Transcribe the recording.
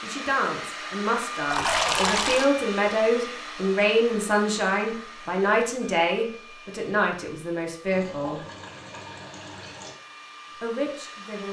Did she dance and must dance over fields and meadows, in rain and sunshine, by night and day, but at night it was the most fearful. A rich,